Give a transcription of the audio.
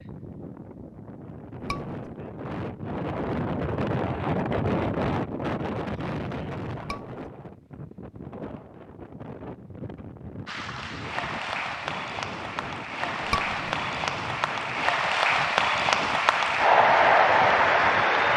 (no speech)